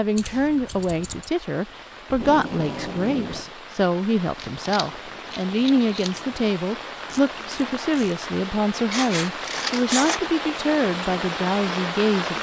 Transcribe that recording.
having turned away to titter, forgot Lake's grapes, so he helped himself, and leaning against the table, looked superciliously upon Sir Harry, who was not to be deterred by the drowsy gaze of